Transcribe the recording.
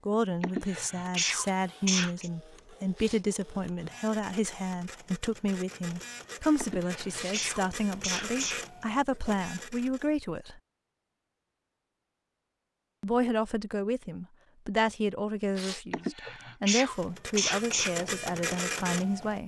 Gordon, with his sad humanism and bitter disappointment, held out his hand and took me with him. "Come, Sibylla," she said, starting up brightly. "I have a plan. Will you agree to it?" The boy had offered to go with him, but that he had altogether refused, and therefore to his other cares was added that of finding his way.